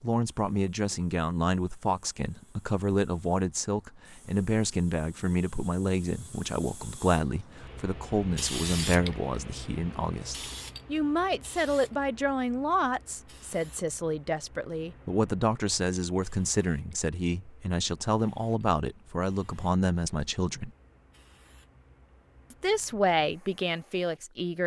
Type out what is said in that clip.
Lawrence brought me a dressing gown lined with foxskin, a coverlet of wadded silk, and a bearskin bag for me to put my legs in, which I welcomed gladly, for the coldness was unbearable as the heat in August. "You might settle it by drawing lots," said Cicely desperately. "But what the doctor says is worth considering," said he, "and I shall tell them all about it, for I look upon them as my children." "This way," began Felix eagerly.